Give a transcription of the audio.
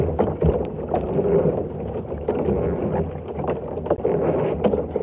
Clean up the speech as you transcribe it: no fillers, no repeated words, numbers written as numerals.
(no speech)